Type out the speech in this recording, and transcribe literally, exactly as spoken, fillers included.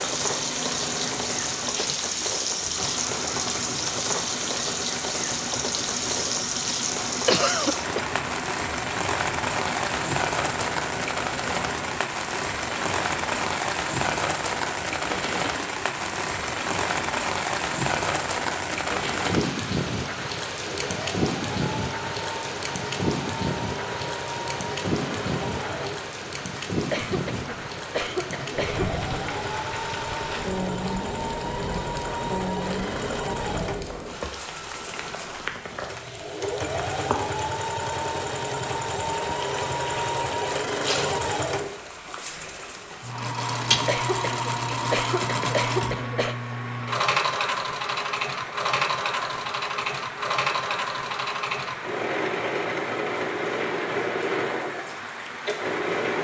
(no speech)